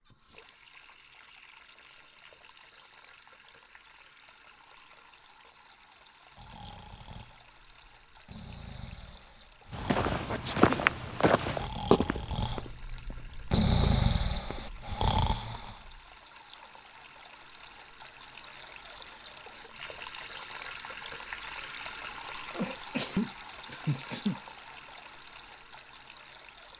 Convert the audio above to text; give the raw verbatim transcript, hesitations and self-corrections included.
(no speech)